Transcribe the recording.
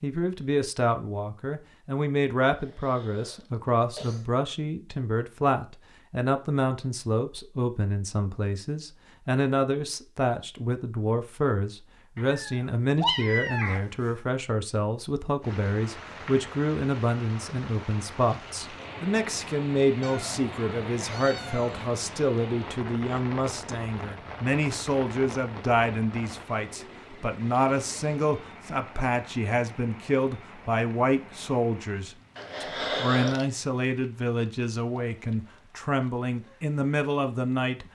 He proved to be a stout walker, and we made rapid progress across a brushy, timbered flat, and up the mountain slopes, open in some places, and in others thatched with dwarf firs, resting a minute here and there to refresh ourselves with huckleberries, which grew in abundance in open spots. The Mexican made no secret of his heartfelt hostility to the young mustanger. Many soldiers have died in these fights, but not a single Apache has been killed by white soldiers, or in isolated villages awakened, trembling in the middle of the night